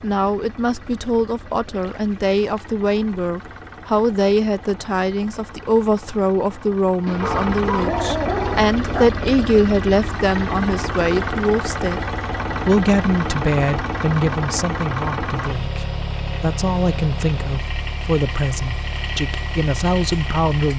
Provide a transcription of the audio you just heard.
Now it must be told of Ottar and they of the Wainburg, how they had the tidings of the overthrow of the Romans on the ridge, and that Egil had left them on his way to Wolfstead. We'll get him to bed and give him something hot to drink. That's all I can think of for the present to gain 1,000 pound